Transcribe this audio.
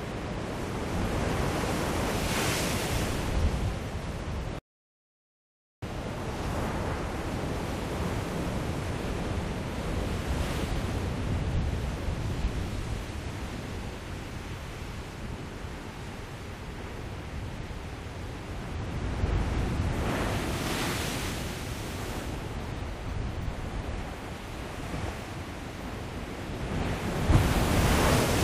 (no speech)